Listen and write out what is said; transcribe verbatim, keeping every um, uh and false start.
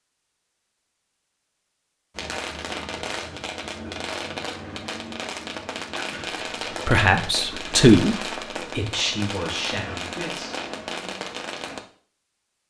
Perhaps, too, if she was shadowing this.